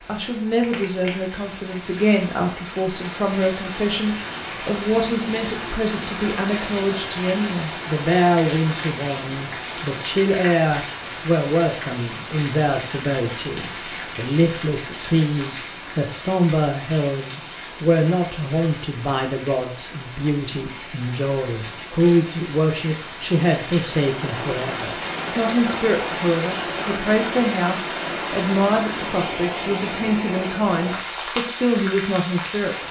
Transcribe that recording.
I should never deserve her confidence again, after forcing from her a confession of what is meant at present to be unacknowledged to anyone. The bare winter morning, the chill air were welcoming in their severity. The leafless trees, the sombre hills, were not haunted by the gods of beauty and joy, whose worship she had forsaken forever. Not in spirits, however. He praised their house, admired its prospect, was attentive and kind, but still he was not in spirits.